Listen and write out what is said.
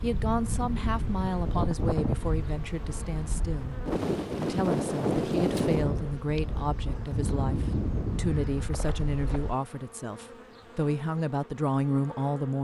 He had gone some half-mile upon his way before he ventured to stand still and tell himself that he had failed in the great object of his life. Opportunity for such an interview offered itself, though he hung about the drawing room all the morning.